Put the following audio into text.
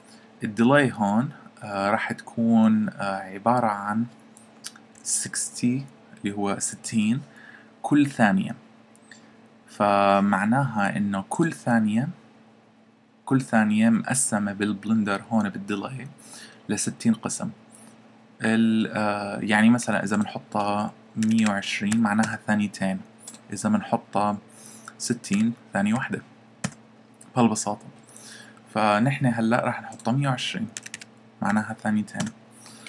الديلاي هون راح تكون عبارة عن 60 اللي هو 60 كل ثانية. فمعناها انه كل ثانية مقسمة بالبلندر هون بالديلاي ل60 قسم. يعني مثلا اذا بنحطها 120 معناها ثانيتين، اذا بنحطها 60 ثانية واحدة بهالبساطة. فنحن هلا راح نحطها 120 معناها ثانيتين.